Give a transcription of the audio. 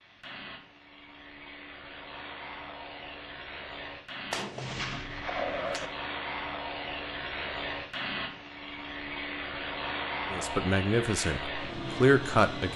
Yes, but magnificent. Clear cut again.